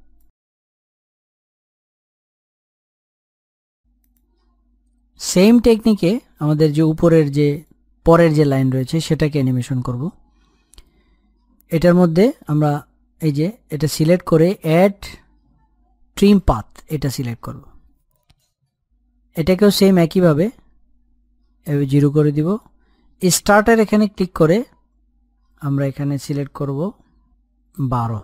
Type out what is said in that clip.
Same টেকনিকে আমাদের যে উপরের যে পরের যে লাইন রয়েছে সেটাকে অ্যানিমেশন করব। এটার মধ্যে আমরা এই যে এটা সিলেক্ট করে অ্যাড ট্রিম পাথ এটা সিলেক্ট করব। এটাকেও সেম একইভাবে 0 করে দিব। স্টার্টার এখানে ক্লিক করে আমরা এখানে সিলেক্ট করব 12।